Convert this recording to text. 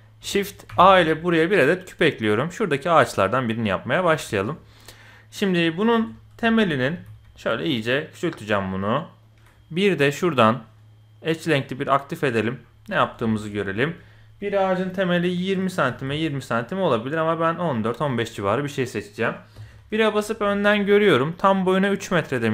Shift A ile buraya bir adet küp ekliyorum. Şuradaki ağaçlardan birini yapmaya başlayalım. Şimdi bunun temelinin şöyle iyice küçülteceğim bunu. Bir de şuradan edge length'i bir aktif edelim. Ne yaptığımızı görelim. Bir ağacın temeli 20 santime 20 santim olabilir ama ben 14-15 civarı bir şey seçeceğim. Bire basıp önden görüyorum. Tam boyuna 3 metre demiş.